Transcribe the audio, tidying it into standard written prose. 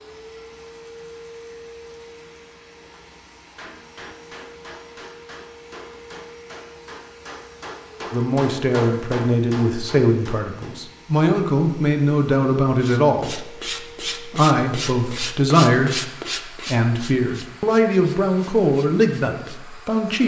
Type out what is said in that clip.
The moist air impregnated with saline particles. My uncle made no doubt about it at all. I both desired and feared. A variety of brown coal or lignite, found cheap